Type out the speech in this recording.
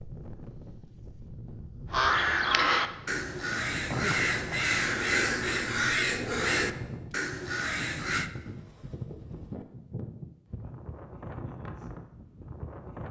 (no speech)